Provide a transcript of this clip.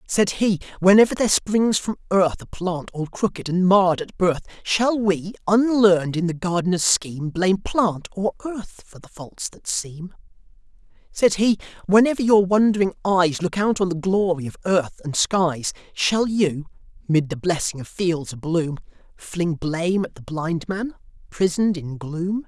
Said he, whenever there springs from earth a plant all crooked and marred at birth, shall we, unlearned in the gardener's scheme, blame plant or earth for the faults that seem? Said he, whenever your wondering eyes look out on the glory of earth and skies, shall you, mid the blessing of fields abloom, fling blame at the blind man, prisoned in gloom?